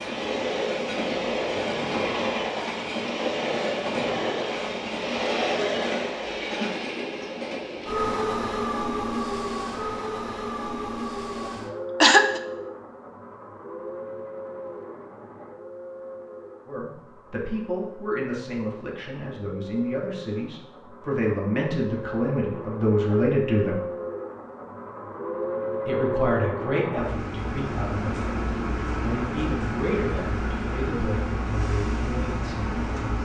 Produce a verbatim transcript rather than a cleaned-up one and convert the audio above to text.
The people were in the same affliction as those in the other cities, for they lamented the calamity of those related to them. It required a great effort to creep out of them, and an even greater effort to fade away.